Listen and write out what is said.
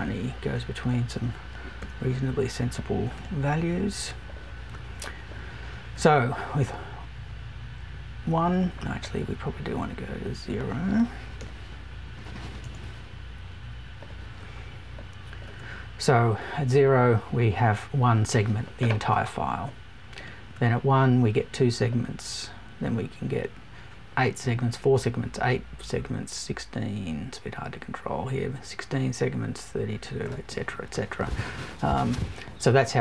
money goes between some reasonably sensible values. So with 1, actually we probably do want to go to 0. So at 0 we have 1 segment, the entire file. Then at 1 we get 2 segments, then we can get 8 segments, 4 segments, 8 segments, 16, it's a bit hard to control here, 16 segments, 32, etc., etc. So that's how